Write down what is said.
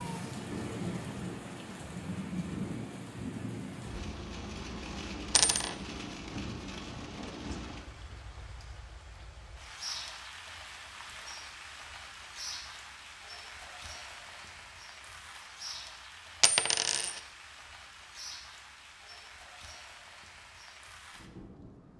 (no speech)